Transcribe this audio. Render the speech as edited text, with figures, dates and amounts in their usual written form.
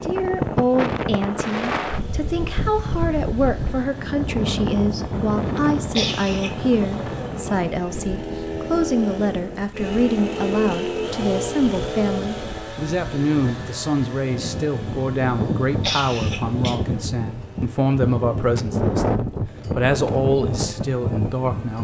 Dear old auntie, to think how hard at work for her country she is, while I sit idle here," sighed Elsie, closing the letter after reading it aloud to the assembled family. This afternoon the sun's rays still pour down with great power upon rock and sand, inform them of our presence last night. But as all is still and dark now,